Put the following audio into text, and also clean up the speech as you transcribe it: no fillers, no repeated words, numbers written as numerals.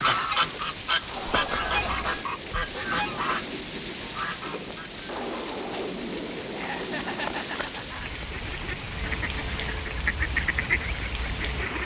(no speech)